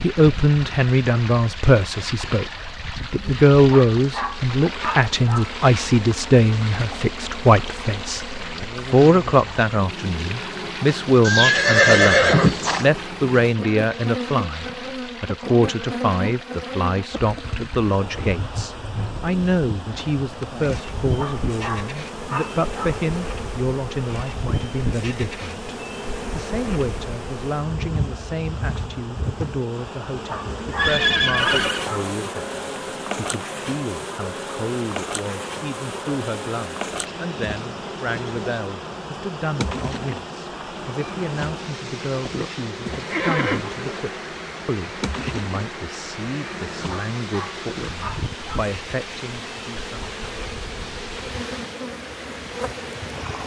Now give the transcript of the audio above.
He opened Henry Dunbar's purse as he spoke, but the girl rose and looked at him with icy disdain in her fixed white face. At 4 o'clock that afternoon, Miss Wilmot and her lover left the Reindeer in a fly. At 4:45 the fly stopped at the lodge gates. "I know that he was the first cause of your ruin, and that but for him your lot in life might have been very different." The same waiter was lounging in the same attitude at the door of the hotel. The fresh Margaret's cold hair. He could feel how cold it was even through her gloves. And then rang the bell. Mr. Dunbar winced, as if the announcement of the girl's refusal had stung him to the quick. Fully, she might deceive this languid footman by affecting to do something.